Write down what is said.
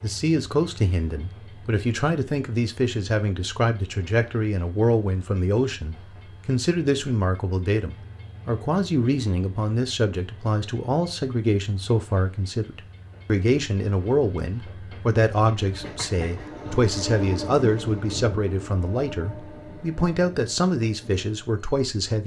The sea is close to Hindon, but if you try to think of these fish as having described a trajectory in a whirlwind from the ocean, consider this remarkable datum. Our quasi-reasoning upon this subject applies to all segregation so far considered. Segregation in a whirlwind, or that objects, say, twice as heavy as others would be separated from the lighter, we point out that some of these fishes were twice as heavy